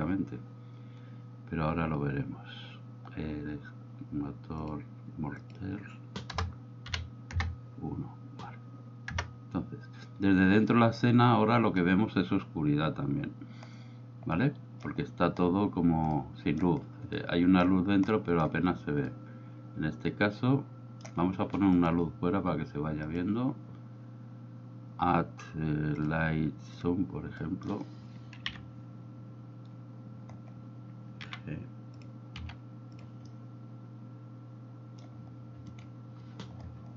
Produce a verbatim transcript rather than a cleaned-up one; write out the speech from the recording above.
lógicamente, pero ahora lo veremos. El motor morter uno, vale. Entonces, desde dentro de la escena ahora lo que vemos es oscuridad también, ¿vale? Porque está todo como sin luz. Eh, hay una luz dentro, pero apenas se ve. En este caso, vamos a poner una luz fuera para que se vaya viendo. Add eh, light zoom, por ejemplo. Sí.